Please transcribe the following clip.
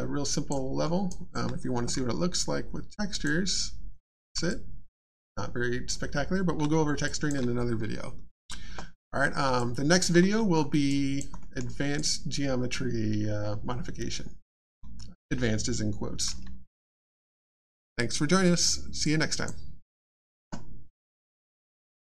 a real simple level. If you want to see what it looks like with textures, that's it. Not very spectacular, but we'll go over texturing in another video. All right, the next video will be advanced geometry modification. Advanced is in quotes. Thanks for joining us. See you next time.